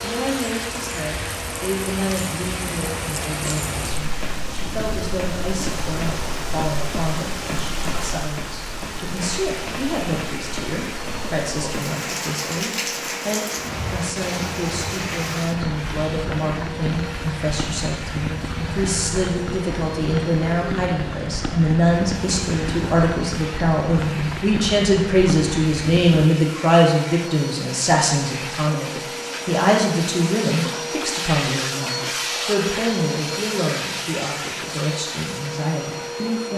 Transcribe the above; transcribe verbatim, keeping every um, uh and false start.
When I noticed her, there was another beautiful look inside the person. She felt as though an icicle had fallen upon her, and she kept silence. But monsieur, you have no priest here, cried Sister Martha hastily, and Marcel could scoop her hand in the blood of the marble king and pressed herself to me. The priest slid with difficulty into a narrow hiding place, and the nuns hastily threw articles of apparel over him. We chanted praises to his name amid the cries of victims and assassins of the convent. The eyes of the two women fixed upon the young man showed plainly that he alone was the object of their extreme anxiety.